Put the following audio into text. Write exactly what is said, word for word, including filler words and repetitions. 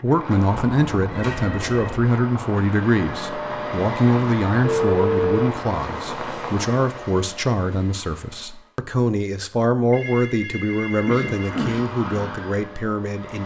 Workmen often enter it at a temperature of three hundred forty degrees, walking over the iron floor with wooden clogs, which are of course charred on the surface. Marconi is far more worthy to be remembered than the king who built the Great Pyramid in